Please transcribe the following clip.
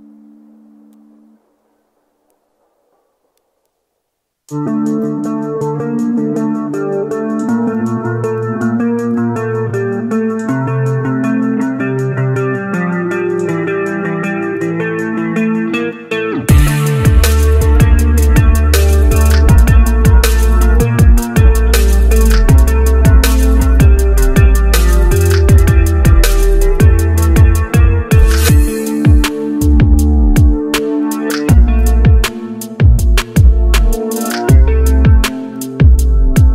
(no speech)